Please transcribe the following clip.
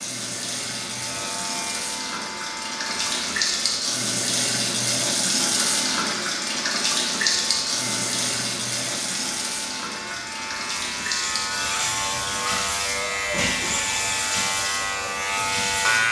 (no speech)